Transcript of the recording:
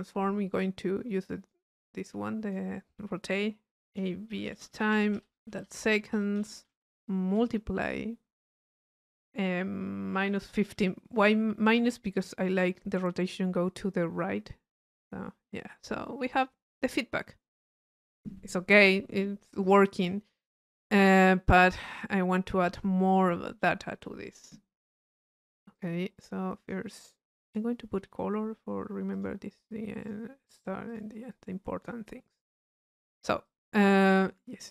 transform, we're going to use this one, the rotate ABS time, that's seconds, multiply minus 15. Why minus? Because I like the rotation go to the right. So yeah, so we have the feedback. It's okay, it's working, but I want to add more data to this. Okay, so first I'm going to put color for remember this the start and the important things. So yes,